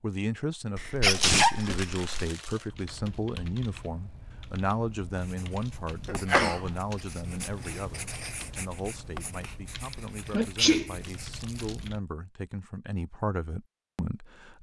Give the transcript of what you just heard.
Where the interests and affairs of each individual stayed perfectly simple and uniform, a knowledge of them in one part would involve a knowledge of them in every other, and the whole state might be competently represented by a single member taken from any part of it.